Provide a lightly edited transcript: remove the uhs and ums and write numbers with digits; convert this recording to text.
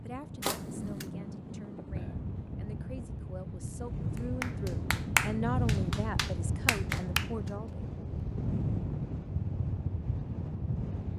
But after that, the snow began to turn to rain, and the crazy quilt was soaked through and through. And not only that, but his coat and the poor doll baby.